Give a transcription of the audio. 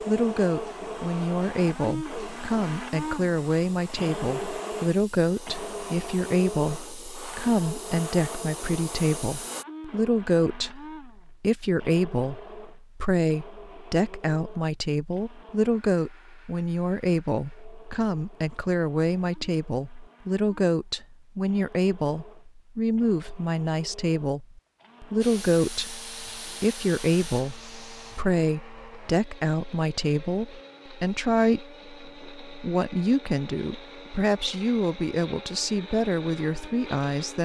Little goat, when you are able, come and clear away my table. Little goat, if you're able, come and deck my pretty table. Little goat, if you're able, pray, deck out my table. Little goat, when you are able, come and clear away my table. Little goat, when you're able, remove my nice table. Little goat, if you're able, pray, deck out my table, and try what you can do. Perhaps you will be able to see better with your 3 eyes than